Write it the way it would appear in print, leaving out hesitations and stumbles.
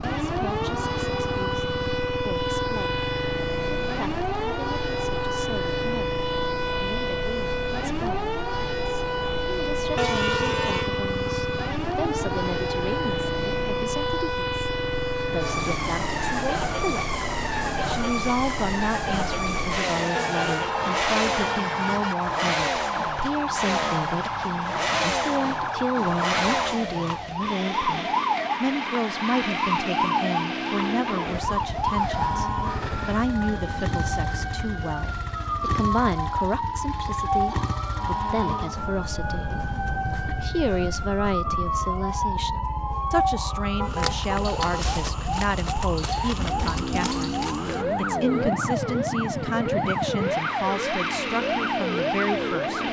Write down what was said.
She resolved on not answering Isabella's letter and tried to think no more of it. Dear Saint David, King, as the one to kill one with Judea in the very point. Many girls might have been taken in, for never were such attentions. But I knew the fickle sex too well. It combined corrupt simplicity with delicate ferocity. A curious variety of civilization. Such a strain of shallow artifice could not impose even upon Catherine. Its inconsistencies, contradictions, and falsehoods struck her from the very first.